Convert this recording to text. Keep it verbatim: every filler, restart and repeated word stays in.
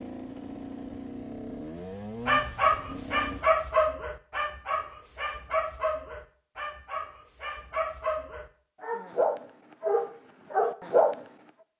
mm